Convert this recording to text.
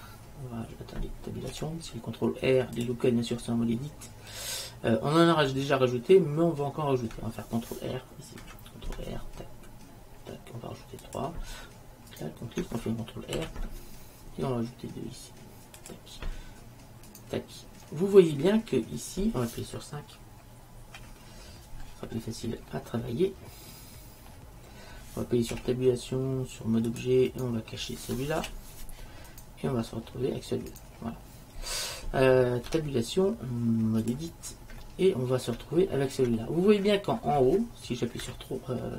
Voilà, j'attends les tabulations. Si le CTRL R, les locales, bien sûr, c'est en l'édite. On en a déjà rajouté, mais on va encore rajouter. On va faire CTRL R ici. CTRL R, tac, tac. On va rajouter 3. Tac, on clique, on fait CTRL R. Et on va rajouter 2 ici. Tac. Tac. Vous voyez bien que ici, on va appuyer sur 5. Ce sera plus facile à travailler. On va appuyer sur tabulation, sur mode objet, et on va cacher celui-là. Et on va se retrouver avec celui-là. Voilà. Tabulation, mode edit, et on va se retrouver avec celui-là. Vous voyez bien qu'en haut, si j'appuie sur